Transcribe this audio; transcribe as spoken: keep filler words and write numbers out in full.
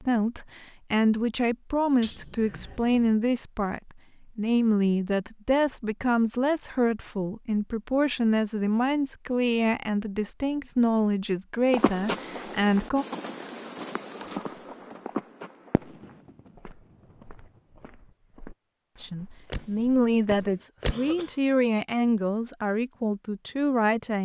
note, and which I promised to explain in this part, namely that death becomes less hurtful in proportion as the mind's clear and distinct knowledge is greater, and co namely that its three interior angles are equal to two right angles.